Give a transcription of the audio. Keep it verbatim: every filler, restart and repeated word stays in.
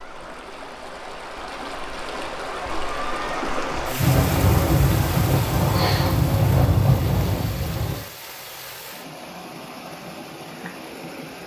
(no speech)